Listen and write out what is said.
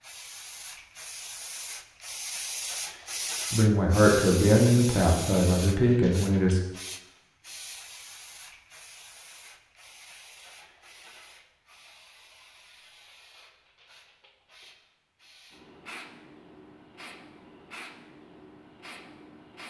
Bring my heart to the end of the path that I've undertaken when it is